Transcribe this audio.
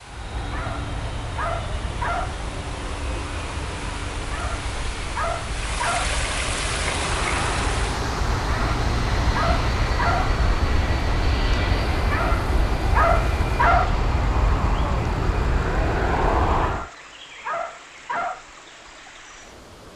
(no speech)